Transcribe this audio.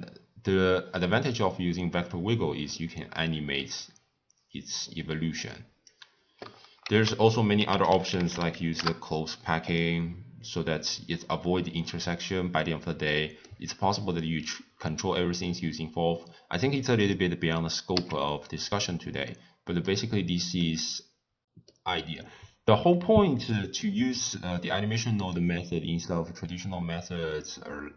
The advantage of using vector wiggle is you can animate its evolution. There's also many other options like use the close packing so that it avoids intersection. By the end of the day, it's possible that you control everything using FOV. I think it's a little bit beyond the scope of discussion today, but basically this is idea. The whole point to use the animation node method instead of traditional methods